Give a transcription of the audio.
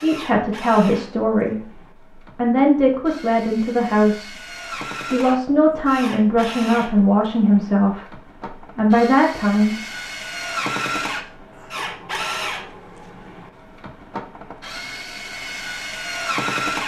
Each had to tell his story, and then Dick was led into the house. He lost no time in brushing up and washing himself, and by that time,